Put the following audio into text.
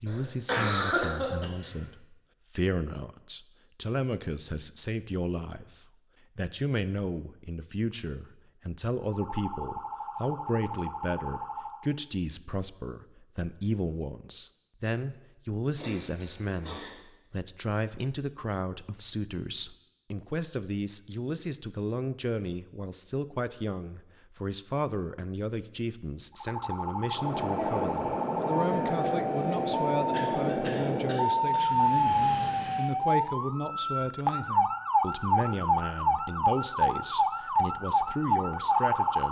Ulysses smiled at him and answered, "Fear not. Telemachus has saved your life, that you may know in the future and tell other people how greatly better good deeds prosper than evil ones." Then Ulysses and his men let drive into the crowd of suitors. In quest of these, Ulysses took a long journey while still quite young, for his father and the other chieftains sent him on a mission to recover them. But the Roman Catholic would not swear that the Pope had no jurisdiction in England, and the Quaker would not swear to anything. Many a man in those days, and it was through your stratagem